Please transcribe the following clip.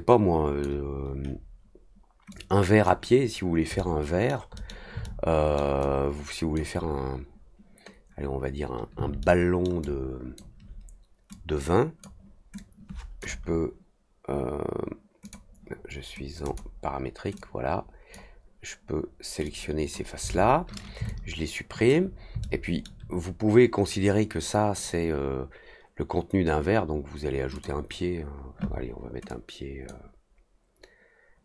pas moi, un verre à pied, si vous voulez faire un verre, si vous voulez faire un, allez, on va dire un ballon de vin, je peux, je suis en paramétrique, voilà, je peux sélectionner ces faces là, je les supprime, et puis vous pouvez considérer que ça c'est le contenu d'un verre, donc vous allez ajouter un pied, allez, on va mettre un pied